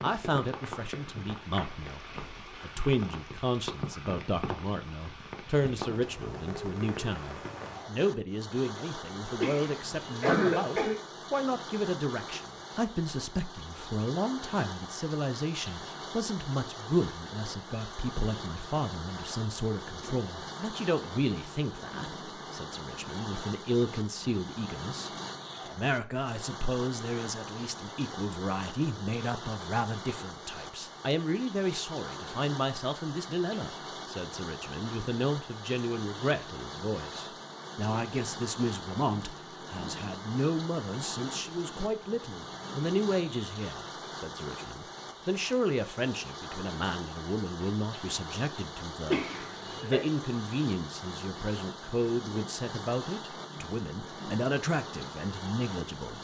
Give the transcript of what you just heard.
I found it refreshing to meet Martineau. A twinge of conscience about Dr. Martineau turned Sir Richmond into a new channel. Nobody is doing anything with the world except muck about. Why not give it a direction? I've been suspecting for a long time that civilization wasn't much good unless it got people like my father under some sort of control. But you don't really think that, said Sir Richmond with an ill-concealed eagerness. In America, I suppose there is at least an equal variety made up of rather different types. I am really very sorry to find myself in this dilemma, said Sir Richmond with a note of genuine regret in his voice. Now I guess this Miss Grammont has had no mother since she was quite little. And the new age is here, said Sir Richmond. Then surely a friendship between a man and a woman will not be subjected to the inconveniences your present code would set about it. To women, and unattractive and negligible.